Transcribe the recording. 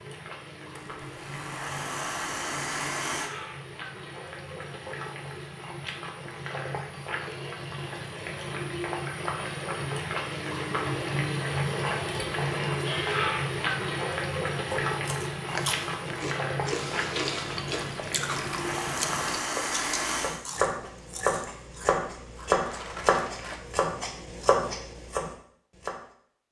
(no speech)